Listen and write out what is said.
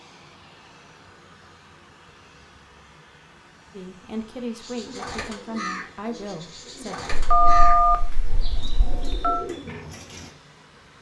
And kitties, wait, we'll take them from you. I will, said